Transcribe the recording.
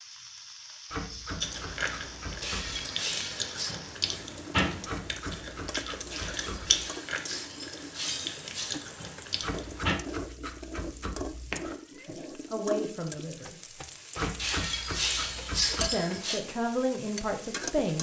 away from the river. Sense that traveling in parts of Spain